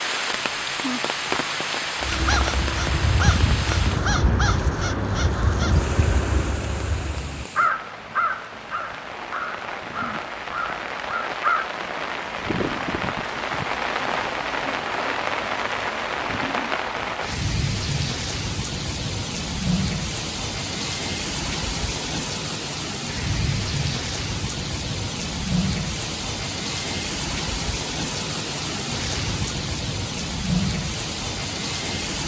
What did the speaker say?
(no speech)